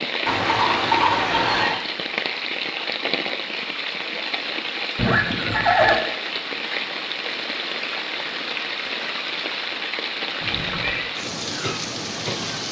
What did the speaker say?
(no speech)